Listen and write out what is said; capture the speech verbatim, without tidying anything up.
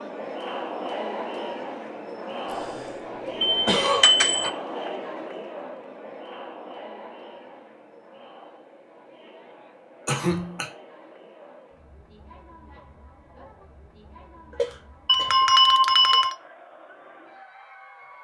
(no speech)